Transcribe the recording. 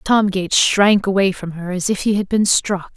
Tom Gates shrank away from her as if he had been struck.